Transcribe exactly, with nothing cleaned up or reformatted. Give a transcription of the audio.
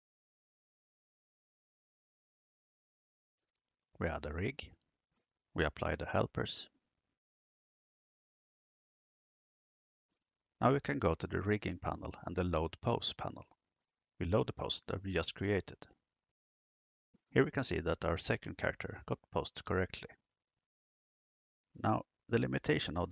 We add a rig. We apply the helpers. Now we can go to the rigging panel and the load pose panel. We load the pose that we just created. Here we can see that our second character got posed correctly. Now, the limitation of